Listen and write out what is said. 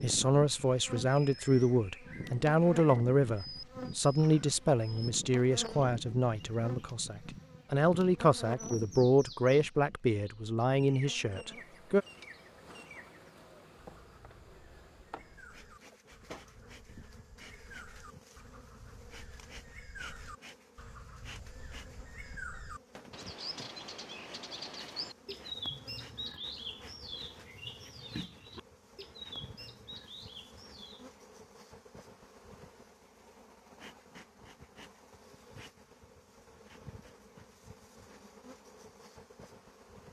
His sonorous voice resounded through the wood and downward along the river, suddenly dispelling the mysterious quiet of night around the Cossack. An elderly Cossack with a broad, greyish-black beard was lying in his shirt.